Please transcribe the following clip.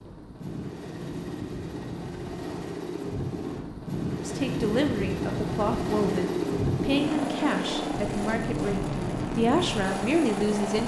Take delivery of the cloth woven, paying in cash at the market rate. The ashram merely loses interest